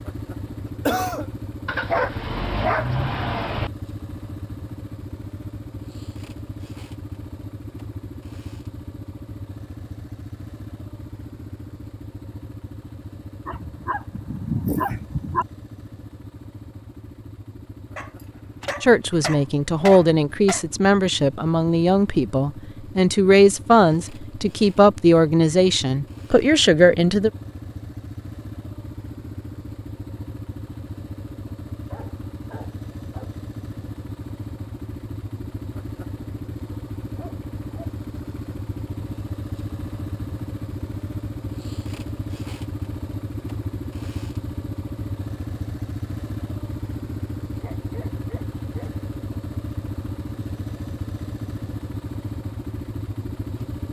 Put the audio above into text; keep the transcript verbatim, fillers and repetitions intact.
Church was making to hold and increase its membership among the young people and to raise funds to keep up the organization. Put your sugar into the